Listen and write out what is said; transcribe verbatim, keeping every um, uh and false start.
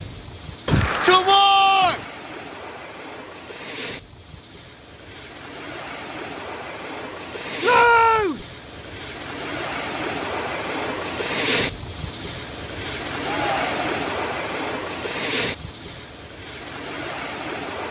Two more! Loose!